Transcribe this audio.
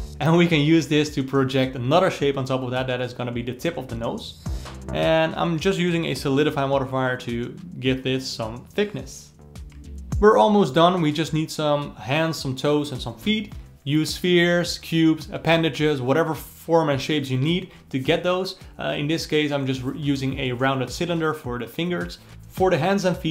And we can use this to project another shape on top of that. That is going to be the tip of the nose. And I'm just using a solidify modifier to give this some thickness. We're almost done. We just need some hands, some toes, and some feet. Use spheres, cubes, appendages, whatever form and shapes you need to get those. In this case, I'm just using a rounded cylinder for the fingers. For the hands and feet,